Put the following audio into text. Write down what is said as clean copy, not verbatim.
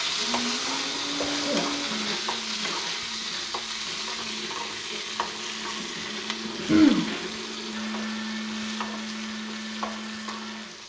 (no speech)